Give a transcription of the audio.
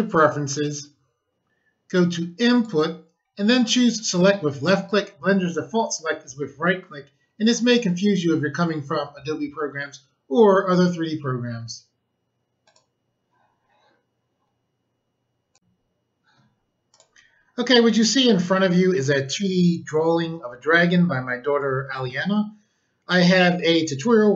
Preferences, go to Input, and then choose Select with left click. Blender's default select is with right click, and this may confuse you if you're coming from Adobe programs or other 3D programs. Okay, what you see in front of you is a 2D drawing of a dragon by my daughter, Aliana. I have a tutorial